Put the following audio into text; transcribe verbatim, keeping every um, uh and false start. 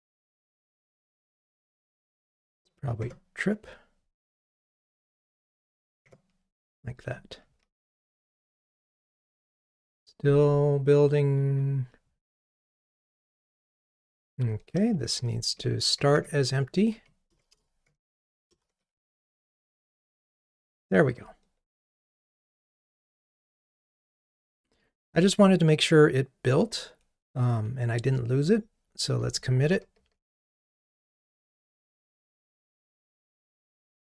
It's probably trip. Like that. Still building. Okay, this needs to start as empty. There we go. I just wanted to make sure it built um, and I didn't lose it. So let's commit it.